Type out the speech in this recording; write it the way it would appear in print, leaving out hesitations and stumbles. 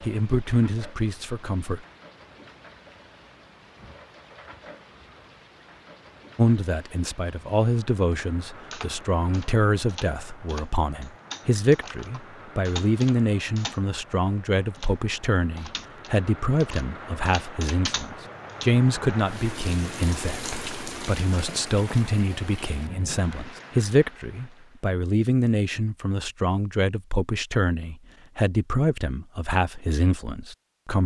He importuned his priests for comfort, owned that, in spite of all his devotions, the strong terrors of death were upon him. His victory, by relieving the nation from the strong dread of popish tyranny, had deprived him of half his influence. James could not be king in effect, but he must still continue to be king in semblance. His victory, by relieving the nation from the strong dread of popish tyranny, had deprived him of half his influence.